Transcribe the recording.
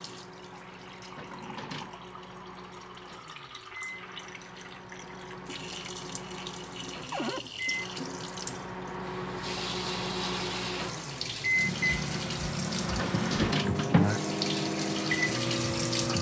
Benar.